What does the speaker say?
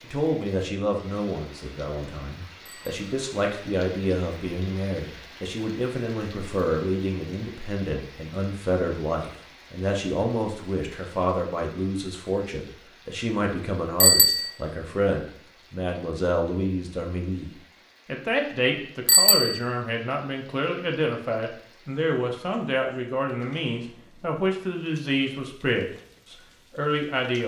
She told me that she loved no one, said Valentine, that she disliked the idea of being married, that she would infinitely prefer leading an independent and unfettered life, and that she almost wished her father might lose his fortune, that she might become an artist, like her friend, Mademoiselle Louise d'Armilly. At that date, the cholera germ had not been clearly identified, and there was some doubt regarding the means by which the disease was spread. Early ideal.